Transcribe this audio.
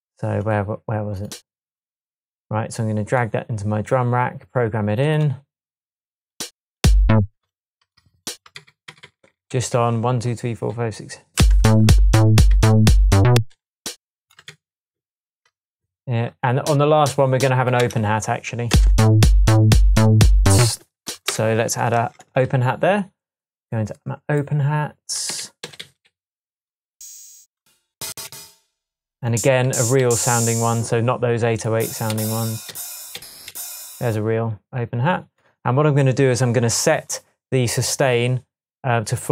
So where was it? Right, so I'm going to drag that into my drum rack, program it in. Just on 1, 2, 3, 4, 5, 6. Yeah, and on the last one, we're going to have an open hat actually. So let's add an open hat there. Go into my open hats. And again, a real sounding one, so not those 808 sounding ones. There's a real open hat. And what I'm going to do is I'm going to set the sustain to